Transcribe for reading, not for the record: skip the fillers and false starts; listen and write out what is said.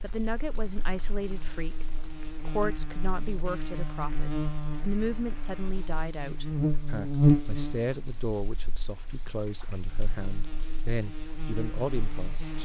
But the Nugget was an isolated freak. Quartz could not be worked at a profit, and the movement suddenly died out. I stared at the door which had softly closed under her hand. Then, with an odd impulse,